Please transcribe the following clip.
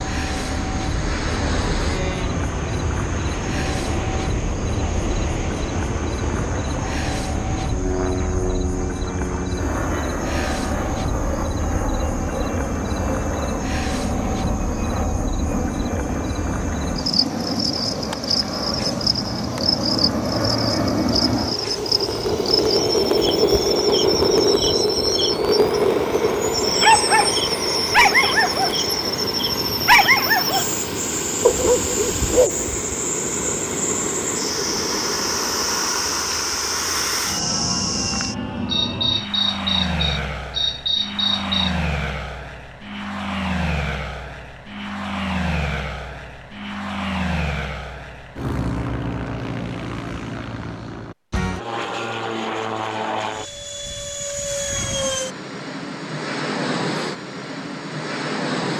(no speech)